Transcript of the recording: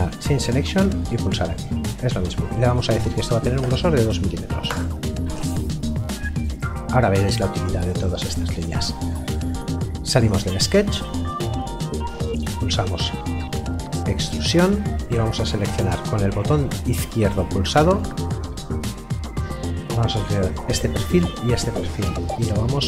Change Selection y pulsar aquí. Es lo mismo. Le vamos a decir que esto va a tener un grosor de 2 milímetros. Ahora veréis la utilidad de todas estas líneas. Salimos del Sketch, pulsamos Extrusión y vamos a seleccionar con el botón izquierdo pulsado. Vamos a seleccionar este perfil y este perfil y lo vamos